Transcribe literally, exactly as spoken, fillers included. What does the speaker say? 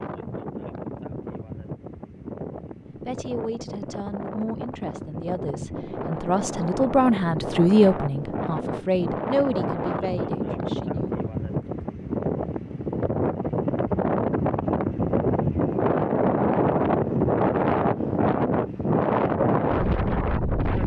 Betty awaited her turn with more interest than the others, and thrust her little brown hand through the opening, half afraid. Nobody could be very dangerous, she knew.